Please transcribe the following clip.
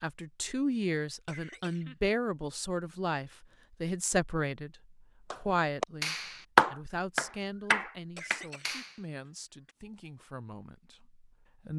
After 2 years of an unbearable sort of life, they had separated, quietly, and without scandal of any sort. The man stood thinking for a moment, and